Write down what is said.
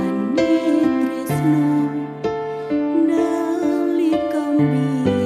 (no speech)